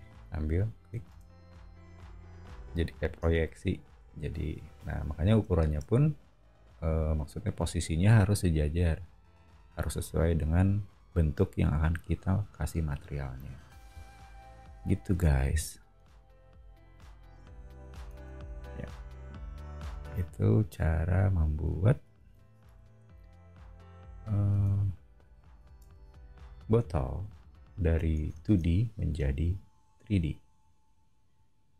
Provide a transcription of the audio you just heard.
ambil, klik, jadi kayak proyeksi. Jadi nah makanya ukurannya pun maksudnya posisinya harus sejajar, harus sesuai dengan bentuk yang akan kita kasih materialnya gitu guys ya. Itu cara membuat botol dari 2D menjadi 3D.